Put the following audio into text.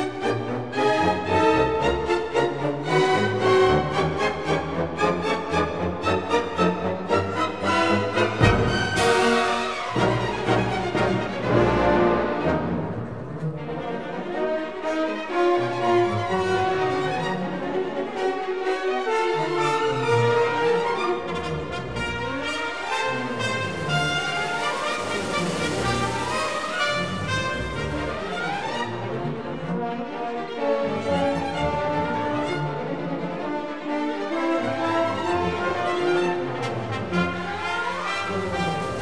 (no speech)